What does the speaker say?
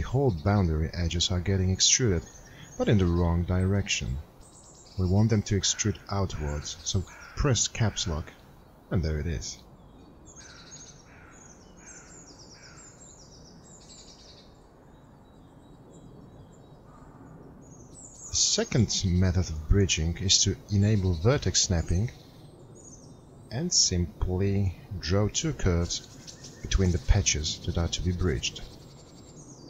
Behold, boundary edges are getting extruded, but in the wrong direction. We want them to extrude outwards, so press caps lock, and there it is. The second method of bridging is to enable vertex snapping and simply draw two curves between the patches that are to be bridged.